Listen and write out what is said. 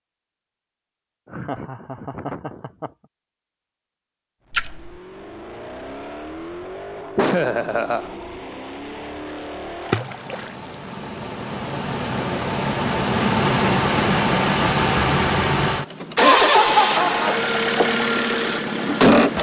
(no speech)